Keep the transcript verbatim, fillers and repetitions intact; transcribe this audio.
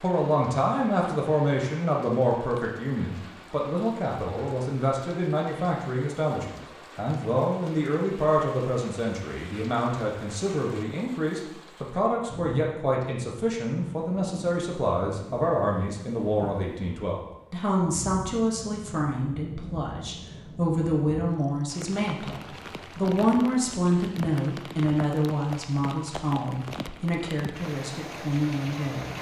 For a long time after the formation of the more perfect union, but little capital was invested in manufacturing establishments, and though in the early part of the present century the amount had considerably increased, the products were yet quite insufficient for the necessary supplies of our armies in the War of eighteen twelve. Hung sumptuously framed in plush over the Widow Morris's mantel, the one resplendent note in an otherwise modest home in a characteristic twenty-one day.